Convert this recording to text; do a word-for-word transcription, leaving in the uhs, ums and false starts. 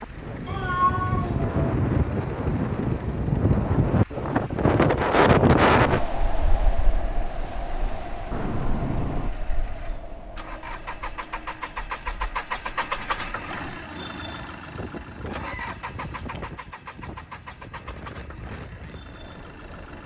(no speech)